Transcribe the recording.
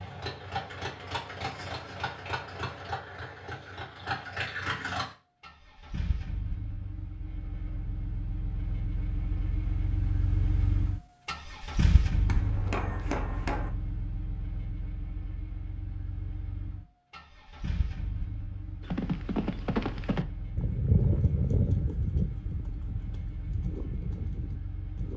(no speech)